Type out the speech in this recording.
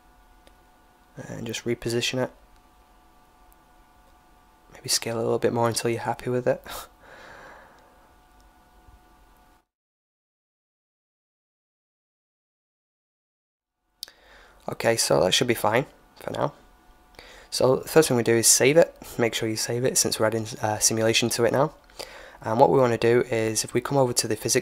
and just reposition it. Maybe scale a little bit more until you're happy with it. Okay, so that should be fine for now. So the first thing we do is save it. Make sure you save it since we're adding simulation to it now. And what we want to do is, if we come over to the physics